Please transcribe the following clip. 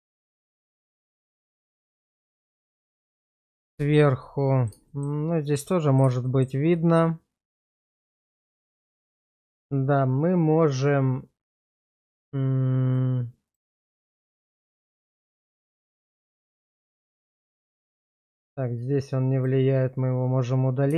Сверху, ну, здесь тоже может быть видно. Да, мы можем так, здесь он не влияет, мы его можем удалить.